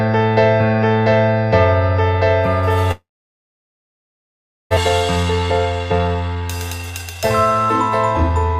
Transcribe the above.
(no speech)